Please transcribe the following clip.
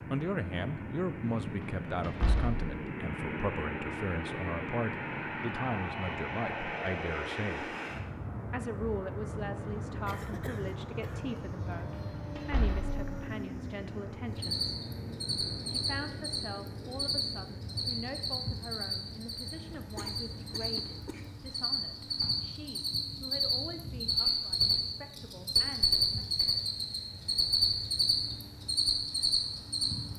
On the other hand, Europe must be kept out of this continent, and for proper interference on our part, the time is not yet ripe, I dare say. As a rule, it was Leslie's task and privilege to get tea for them both. Annie missed her companion's gentle attentions. She found herself, all of a sudden, through no fault of her own, in the position of one who is degraded, dishonored. She, who had always been upright, respectable, and respectable.